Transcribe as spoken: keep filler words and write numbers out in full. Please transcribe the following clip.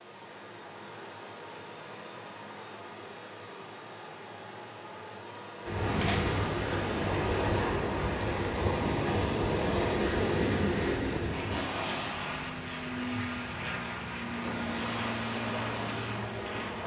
(no speech)